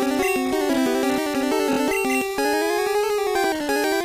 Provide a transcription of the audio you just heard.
(no speech)